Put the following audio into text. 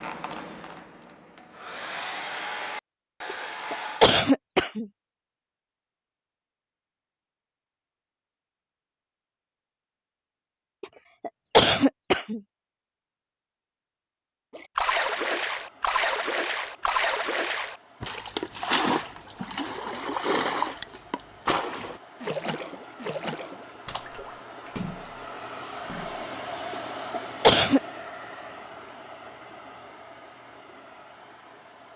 (no speech)